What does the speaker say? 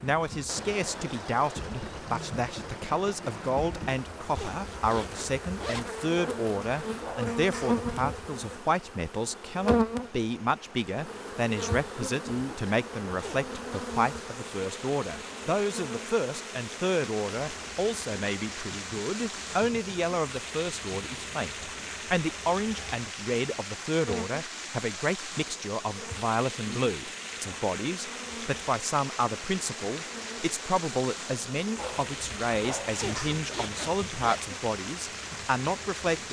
Now it is scarce to be doubted but that the colours of gold and copper are of the second and third order, and therefore the particles of white metals cannot be much bigger than is requisite to make them reflect the white of the first order. Those of the first and third order also may be pretty good, only the yellow of the first order is faint, and the orange and red of the third order have a great mixture of violet and blue of bodies, but by some other principle, it's probable that as many of its rays as impinge on solid parts of bodies are not reflected